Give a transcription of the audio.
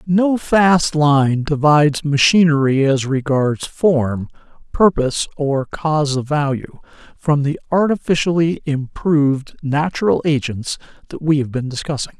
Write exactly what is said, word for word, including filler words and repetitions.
No fast line divides machinery as regards form, purpose, or cause of value from the artificially improved natural agents that we have been discussing.